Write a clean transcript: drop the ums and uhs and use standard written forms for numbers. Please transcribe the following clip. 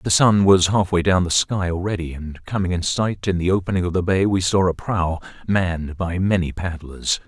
The sun was halfway down the sky already, and coming in sight in the opening of the bay we saw a prow manned by many paddlers.